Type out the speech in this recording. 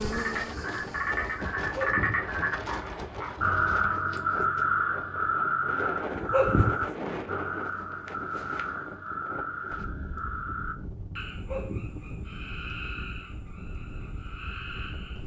(no speech)